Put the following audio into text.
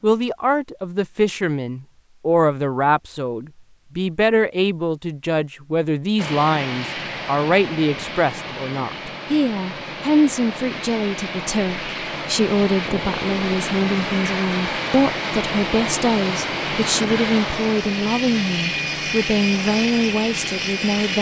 Will the art of the fisherman or of the rhapsode be better able to judge whether these lines are rightly expressed or not? "Here, hand some fruit jelly to the Turk," she ordered the butler who was handing things around. Thought that her best days, which she would have employed in loving him, were being vainly wasted with no advantage.